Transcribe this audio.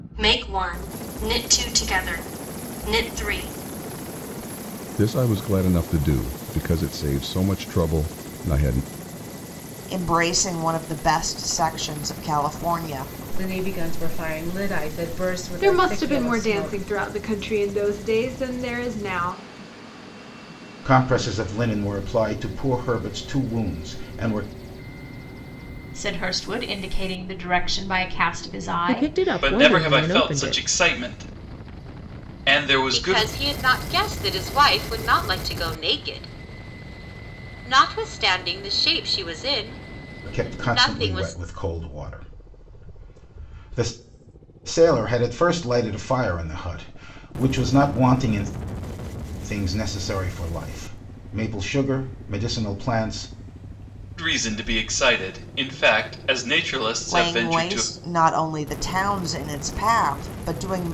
Make 1, knit 2 together, knit 3. This I was glad enough to do because it saved so much trouble and I hadn't. Embracing one of the best sections of California. The Navy guns were firing lyddite that burst with There must have been more dancing throughout the country in those days than there is now. Compresses of linen were applied to poor Herbert's 2 wounds and were... said Hurstwood, indicating the direction by a cast of his eye. He picked it up, but never have I felt such excitement. And there was because he had not guessed that his wife would not like to go naked. Notwithstanding the shape she was in, kept constantly wet with cold water. The sailor had at first lighted a fire in the hut, which was not wanting in things necessary for life. Maple sugar, medicinal plants. Reason to be excited. In fact, as naturalists have ventured to... not only the towns in its path, but doing